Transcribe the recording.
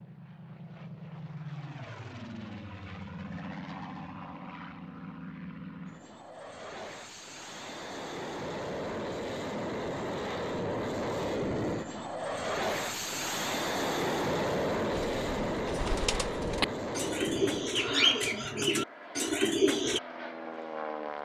(no speech)